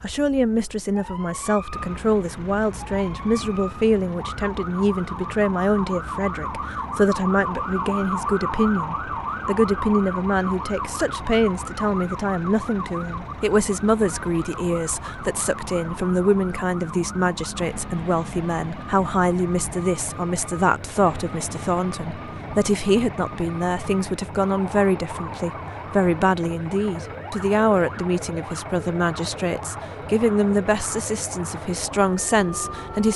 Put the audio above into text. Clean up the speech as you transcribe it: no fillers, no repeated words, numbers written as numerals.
I surely am mistress enough of myself to control this wild, strange, miserable feeling which tempted me even to betray my own dear Frederick, so that I might but regain his good opinion. The good opinion of a man who takes such pains to tell me that I am nothing to him. It was his mother's greedy ears that sucked in, from the womenkind of these magistrates and wealthy men, how highly Mr. This or Mr. That thought of Mr. Thornton, that if he had not been there, things would have gone on very differently, very badly indeed. To the hour at the meeting of his brother magistrates, giving them the best assistance of his strong sense and his